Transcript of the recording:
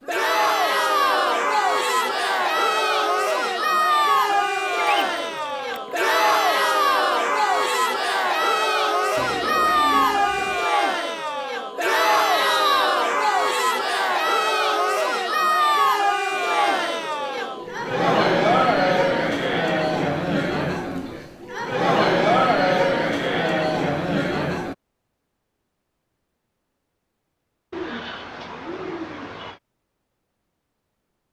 (no speech)